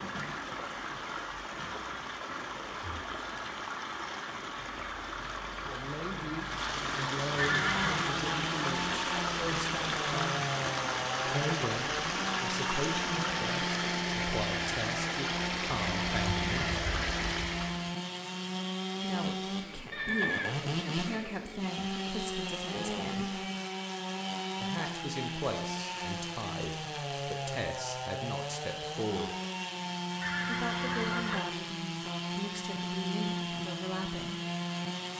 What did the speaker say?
Test to calm family. No, it can't be. Karen kept saying, his fingers in his hair. The hatch was in place and tied, but Tess had not stepped forward. He thought the gate of environment and himself a mixture of looming and overlapping.